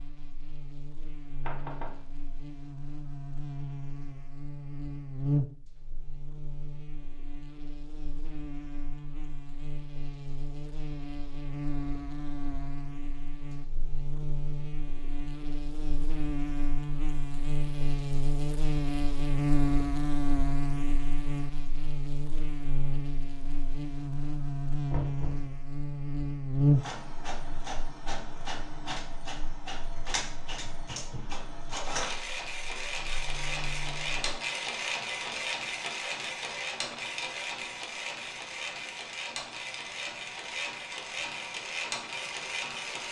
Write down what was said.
(no speech)